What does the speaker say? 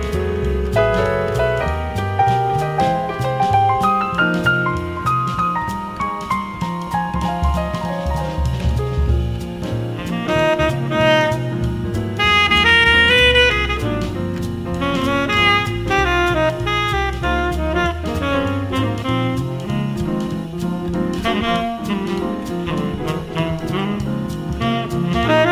(no speech)